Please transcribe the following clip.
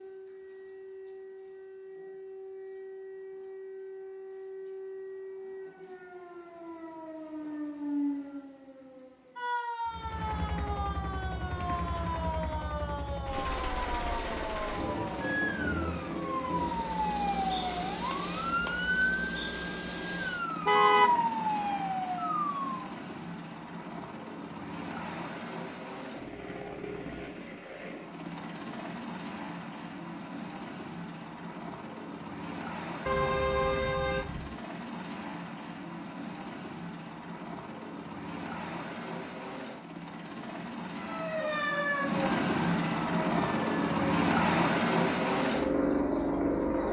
(no speech)